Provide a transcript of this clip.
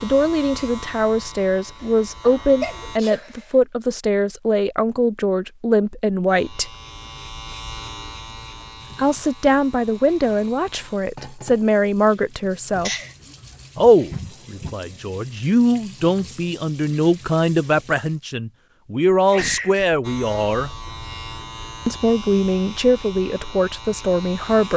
The door leading to the tower stairs was open, and at the foot of the stairs lay Uncle George, limp and white. "I'll sit down by the window and watch for it," said Mary Margaret to herself. "Oh," replied George, "you don't be under no kind of apprehension. We're all square, we are." Once more gleaming cheerfully athwart the stormy harbor.